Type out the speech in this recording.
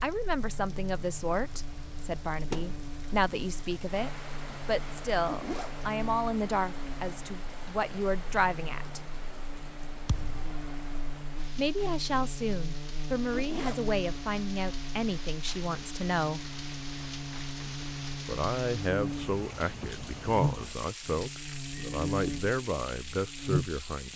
"I remember something of the sort," said Barnaby, "now that you speak of it. But still I am all in the dark as to what you are driving at." "Maybe I shall soon, for Marie has a way of finding out anything she wants to know." "But I have so acted because I felt that I might thereby best serve your Highness.